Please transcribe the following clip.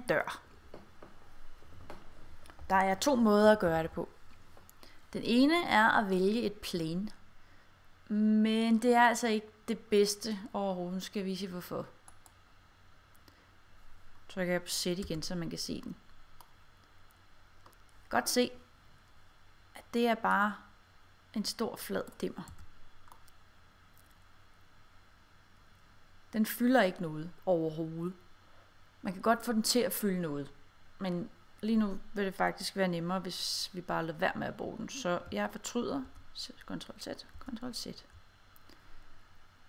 dør. Der er 2 måder at gøre det på. Den ene er at vælge et plane. Men det er altså ikke det bedste overhovedet. Nu skal jeg vise hvorfor. Så trykker jeg på set igen, så man kan se den. Godt se, at det er bare en stor flad dimmer. Den fylder ikke noget overhovedet. Man kan godt få den til at fylde noget. Men lige nu vil det faktisk være nemmere, hvis vi bare lader være med at bruge den. Så jeg fortryder. Ctrl-Z, Ctrl-Z.